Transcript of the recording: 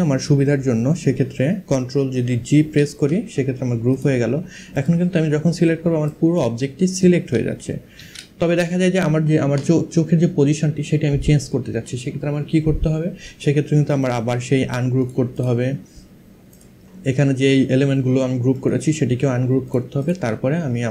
আমার সুবিধার জন্য সেক্ষেত্রে কন্ট্রোল যদি জি প্রেস করি সেক্ষেত্রে আমার গ্রুপ হয়ে গেল। এখন কিন্তু আমি যখন সিলেক্ট করবো আমার পুরো অবজেক্টটি সিলেক্ট হয়ে যাচ্ছে। তবে দেখা যায় যে আমার চোখের যে পজিশনটি সেটি আমি চেঞ্জ করতে যাচ্ছি, সেক্ষেত্রে আমার কী করতে হবে, সেক্ষেত্রে কিন্তু আমার আবার সেই আনগ্রুপ করতে হবে। এখানে যে এলিমেন্টগুলো আমি গ্রুপ করেছি সেটিকেও আনগ্রুপ করতে হবে, তারপরে আমি